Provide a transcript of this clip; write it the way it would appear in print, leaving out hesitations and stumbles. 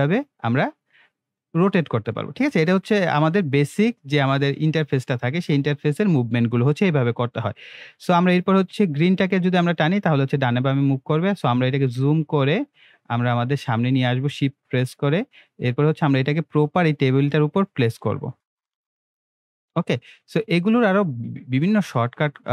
ভাবে আমরা রোটেট করতে পারবো। ঠিক আছে? এটা হচ্ছে আমাদের বেসিক যে আমাদের ইন্টারফেসটা থাকে সেই ইন্টারফেসের মুভমেন্টগুলো হচ্ছে এইভাবে করতে হয়। সো আমরা এরপর হচ্ছে গ্রিনটাকে যদি আমরা টানি তাহলে হচ্ছে ডানে বামে মুভ করবে। সো আমরা এটাকে জুম করে আমরা আমাদের সামনে নিয়ে আসবো শিফট প্রেস করে। এরপর হচ্ছে আমরা এটাকে প্রপার এই টেবিলটার উপর প্লেস করব। ওকে? সো এগুলোর আরো বিভিন্ন শর্টকাট